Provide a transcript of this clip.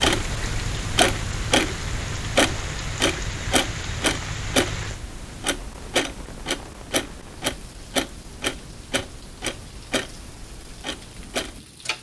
(no speech)